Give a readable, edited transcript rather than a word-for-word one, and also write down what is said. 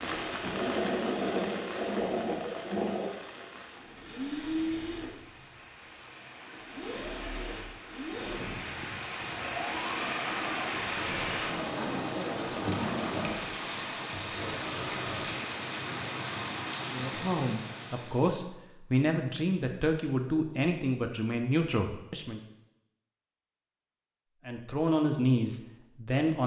Of course, we never dreamed that Turkey would do anything but remain neutral. And thrown on his knees, then on